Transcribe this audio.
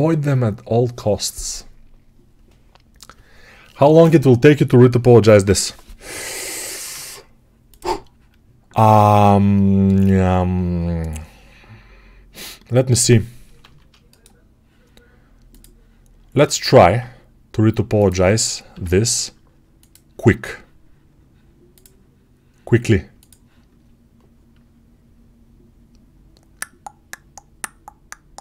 Avoid them at all costs. How long it will take you to retopologize this? Let me see. Let's try to retopologize this quickly.